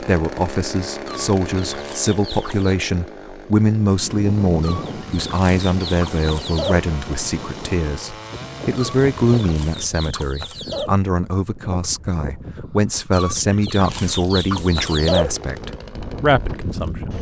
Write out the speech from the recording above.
There were officers, soldiers, civil population, women mostly in mourning, whose eyes under their veils were reddened with secret tears. It was very gloomy in that cemetery, under an overcast sky, whence fell a semi-darkness already wintry in aspect. Rapid consumption.